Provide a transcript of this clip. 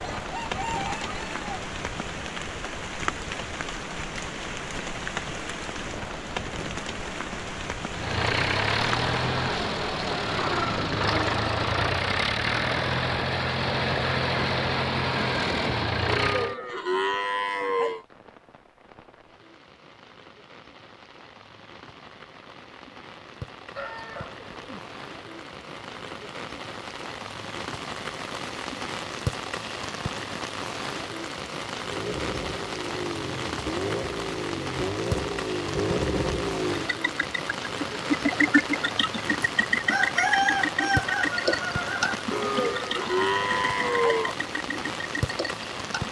(no speech)